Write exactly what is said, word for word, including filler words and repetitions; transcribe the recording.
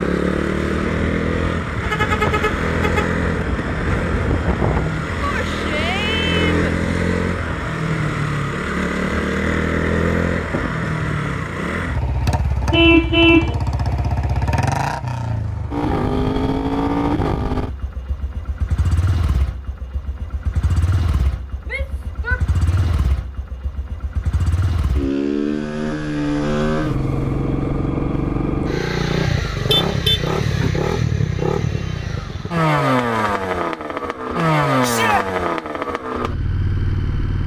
(no speech)